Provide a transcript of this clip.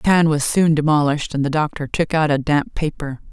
pan was soon demolished, and the doctor took out a damp paper